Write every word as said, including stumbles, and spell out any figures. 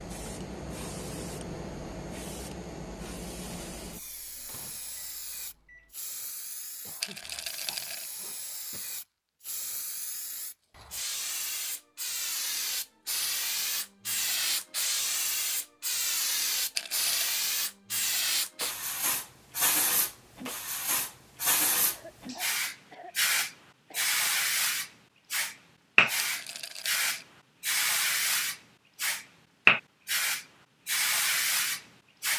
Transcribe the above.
(no speech)